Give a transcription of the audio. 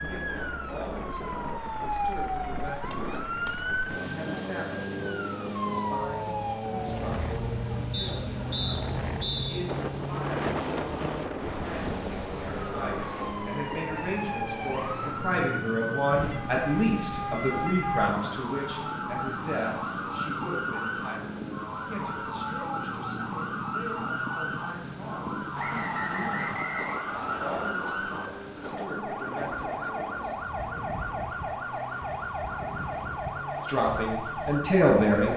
depriving her of one, at least, of the 3 crowns to which, at his death, she would have been entitled. Yet it was strange to see her live on his farm. Dropping and tail-bearing